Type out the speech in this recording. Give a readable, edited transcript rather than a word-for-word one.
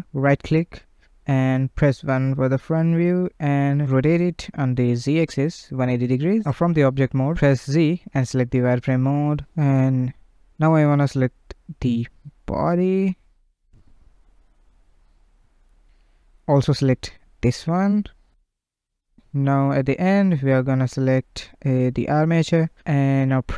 right click and press 1 for the front view and rotate it on the z-axis 180 degrees. Now from the object mode, press Z and select the wireframe mode, and now I want to select the body. Also select this one. Now at the end we are gonna select the armature, and now